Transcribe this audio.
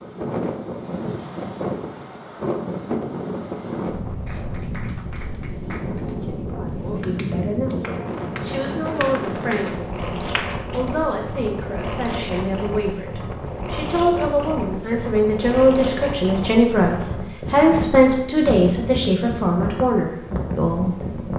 Well, you'd better know. She was no longer frantic, although I think her affection never wavered. She told of a woman answering the general description of Jenny Brice, having spent 2 days at the Schaefer farm at Warner. Gold.